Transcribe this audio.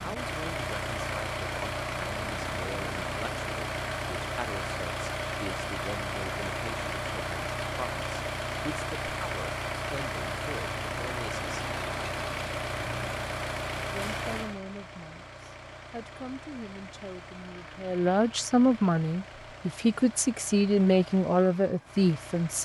How is one to reconcile the quantum male and intellectual, which Haddo asserts is the one great limitation of children's advice, with the power of splendid good or necessary? Grandfather known of Marx had come to him and told him he would pay a large sum of money if he could succeed in making Oliver a thief and